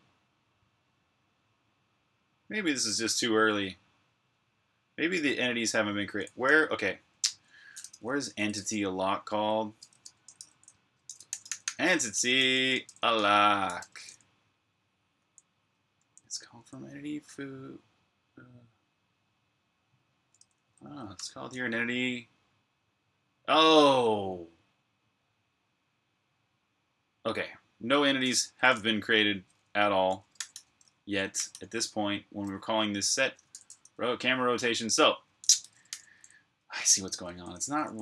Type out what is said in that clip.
Maybe this is just too early. Maybe the entities haven't been created. Where? Okay. Where's entity alloc called? Entity alloc. It's called from entity food. Oh, it's called here an entity. Oh. Okay. No entities have been created at all yet at this point when we were calling this set camera rotation. So I see what's going on. It's not